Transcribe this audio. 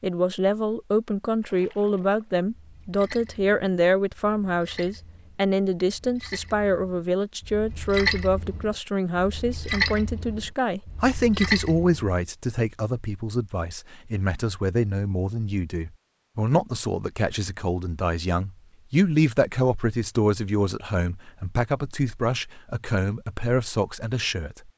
It was level, open country all about them, dotted here and there with farmhouses, and in the distance the spire of a village church rose above the clustering houses and pointed to the sky. I think it is always right to take other people's advice in matters where they know more than you do. You're not the sort that catches a cold and dies young. You leave that cooperative stores of yours at home and pack up a toothbrush, a comb, a pair of socks and a shirt.